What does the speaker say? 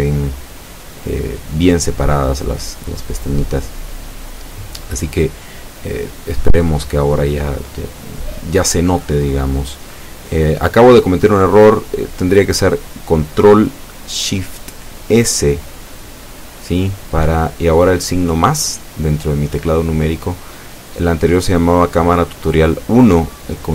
ven bien separadas las pestañitas. Así que esperemos que ahora ya se note, digamos. Acabo de cometer un error. Tendría que ser Control Shift S, ¿sí? Y ahora el signo más dentro de mi teclado numérico. El anterior se llamaba cámara tutorial 1,